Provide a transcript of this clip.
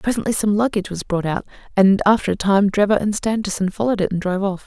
Presently some luggage was brought out, and after a time Drebber and Stangerson followed it and drove off.